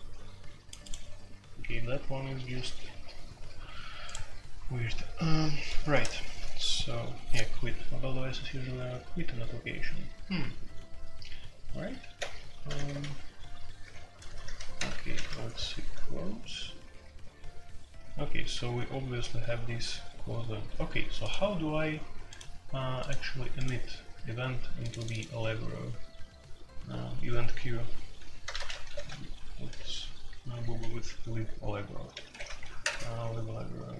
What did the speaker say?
Okay, that one is just weird. Right. So yeah, quit. Mobile devices usually are quit on that location. Right. Okay, let's see close. Okay, so we obviously have this close event. Okay, so how do I actually emit event into the Allegro event queue? Let's go with live Allegro. Live Allegro.